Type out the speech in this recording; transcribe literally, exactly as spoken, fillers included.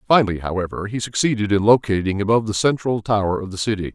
Finally, however, he succeeded in locating above the central tower of the city.